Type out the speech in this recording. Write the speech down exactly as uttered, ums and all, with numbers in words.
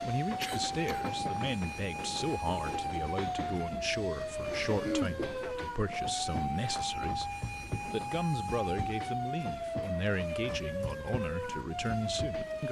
When he reached the stairs, the men begged so hard to be allowed to go on shore for a short time to purchase some necessaries that Gun's brother gave them leave, and they're engaging on honour to return soon.